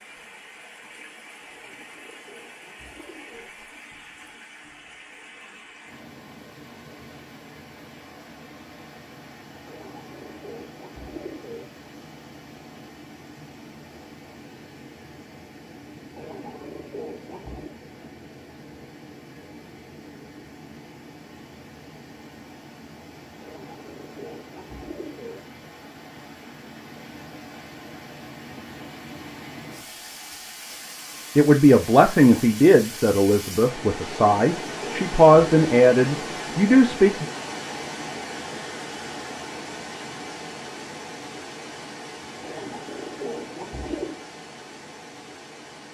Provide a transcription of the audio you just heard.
It would be a blessing if he did, said Elizabeth with a sigh. She paused and added, "You do speak..."